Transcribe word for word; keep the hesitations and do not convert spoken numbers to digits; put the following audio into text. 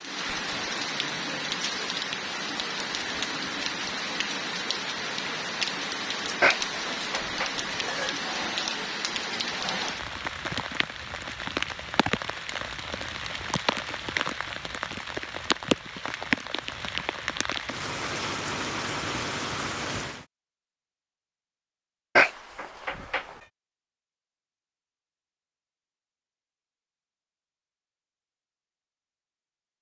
(no speech)